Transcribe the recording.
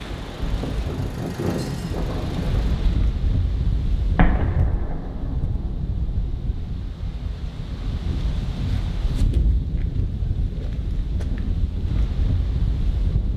(no speech)